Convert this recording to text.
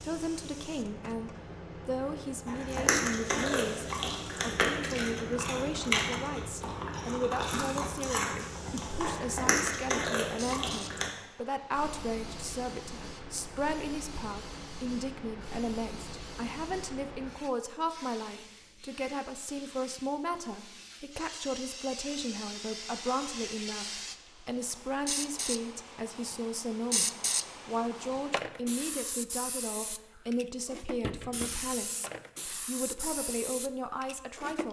Show them to the king, and though he's mediating with Louis, obtaining the restoration of your rights, and without further ceremony, he pushed aside the skeleton and entered. But that outraged servitor sprang in his path, indignant and amazed. I haven't lived in courts half my life to get up a scene for a small matter. He cut short his flirtation, however, abruptly enough, and sprang to his feet as he saw Sir Norman, while George immediately darted off and it disappeared from the palace. You would probably open your eyes a trifle